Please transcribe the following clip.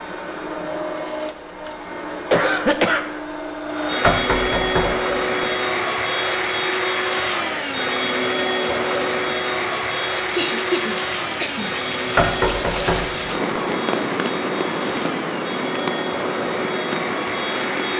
(no speech)